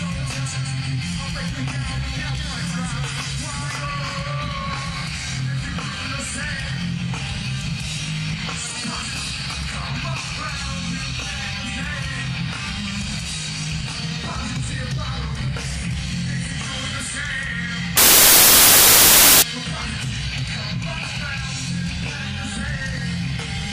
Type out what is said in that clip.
(no speech)